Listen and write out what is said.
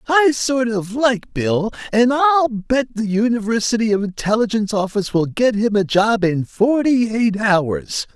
I sort of like Bill, and I'll bet the University of Intelligence office will get him a job in 48 hours.